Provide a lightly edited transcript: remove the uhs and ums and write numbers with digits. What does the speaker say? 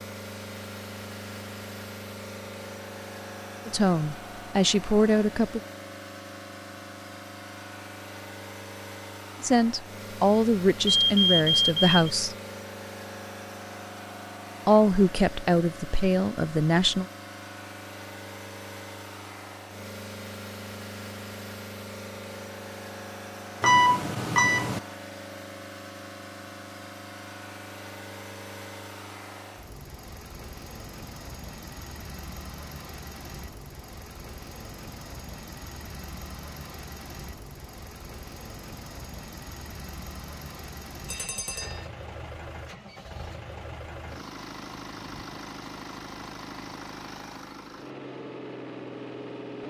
Tone, as she poured out a cup of sent all the richest and rarest of the house, all who kept out of the pale of the national